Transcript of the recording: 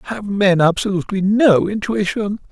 Have men absolutely no intuition?